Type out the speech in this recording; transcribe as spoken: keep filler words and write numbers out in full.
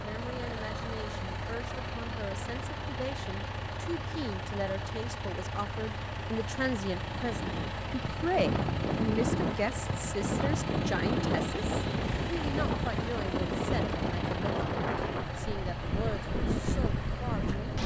memory and imagination urged upon her a sense of privation too keen to let her taste what was offered in the transient present. "Pray, Mister Guest's sister's giantesses?" really not quite knowing what was said about Nicoletta, seeing that the words were so far removed